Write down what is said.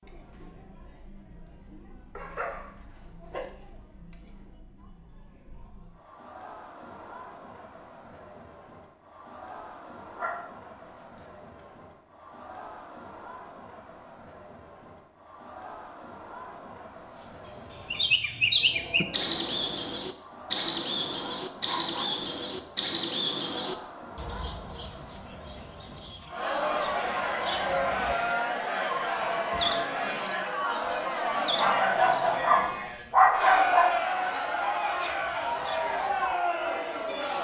(no speech)